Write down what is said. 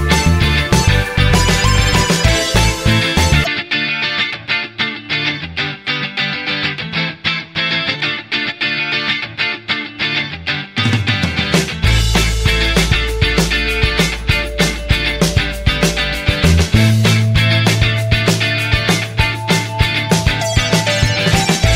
(no speech)